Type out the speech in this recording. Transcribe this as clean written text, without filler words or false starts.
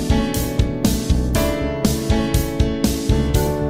(no speech)